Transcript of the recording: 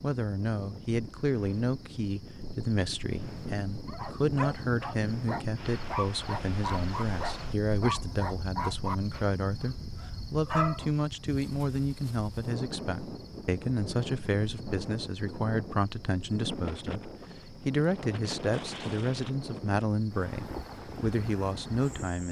Whether or no, he had clearly no key to the mystery, and could not hurt him who kept it close within his own breast. "Here I wish the devil had this woman," cried Arthur. "Love him too much to eat more than you can help at his expense." Taken in such affairs of business as required prompt attention disposed of, he directed his steps to the residence of Madeline Bray, whither he lost no time